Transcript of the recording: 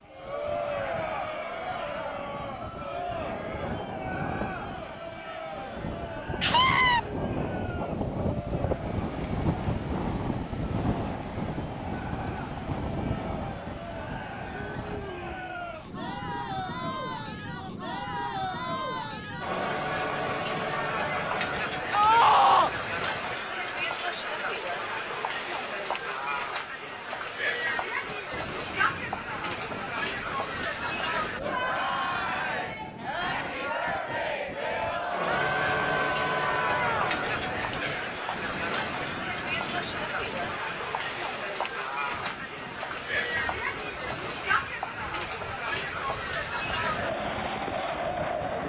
(no speech)